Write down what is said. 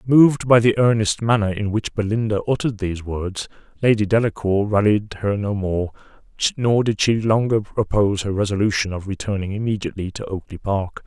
Moved by the earnest manner in which Belinda uttered these words, Lady Delacour rallied her no more, nor did she longer oppose her resolution of returning immediately to Oakly Park.